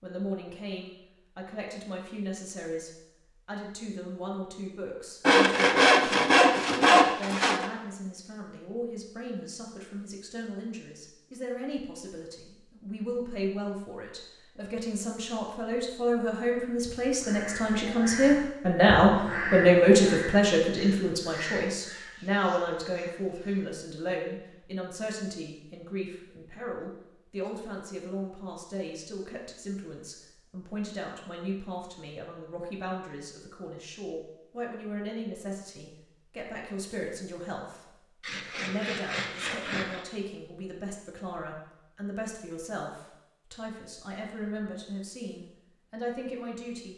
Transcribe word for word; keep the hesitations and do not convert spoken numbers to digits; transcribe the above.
When the morning came, I collected my few necessaries, added to them one or two books. Then some madness in his family, or his brain has suffered from his external injuries. Is there any possibility, we will pay well for it, of getting some sharp fellow to follow her home from this place the next time she comes here? And now, when no motive of pleasure could influence my choice, now when I was going forth homeless and alone, in uncertainty, in grief, in peril, the old fancy of long past days still kept its influence, and pointed out my new path to me along the rocky boundaries of the Cornish shore. Right when you are in any necessity, get back your spirits and your health. And never doubt the step you are now taking will be the best for Clara, and the best for yourself. Typhus I ever remember to have seen, and I think it my duty